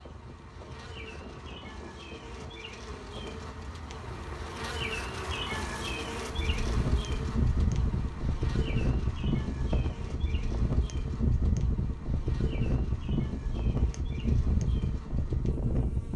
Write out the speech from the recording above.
(no speech)